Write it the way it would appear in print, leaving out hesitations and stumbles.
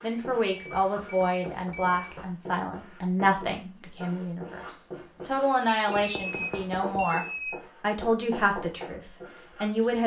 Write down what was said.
And for weeks all was void and black and silent, and nothing became the universe. Total annihilation could be no more. I told you half the truth, and you would have